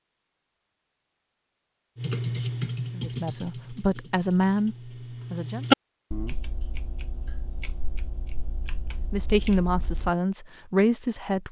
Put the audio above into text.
in this matter. But as a man, as a gentleman... Mistaking the master's silence, raised his head